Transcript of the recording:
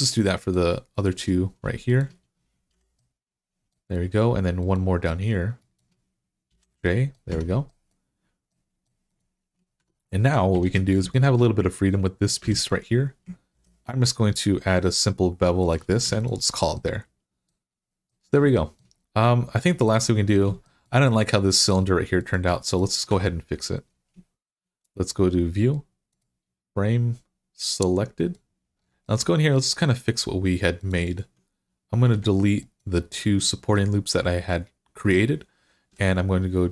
just do that for the other two right here. There we go. And then one more down here. Okay, there we go. And now what we can do is we can have a little bit of freedom with this piece right here. I'm just going to add a simple bevel like this, and we'll just call it there. So there we go. I think the last thing we can do, I didn't like how this cylinder right here turned out, so let's just go ahead and fix it. Let's go to View, Frame Selected. Now let's go in here, let's just kind of fix what we had made. I'm going to delete the two supporting loops that I had created, and I'm going to go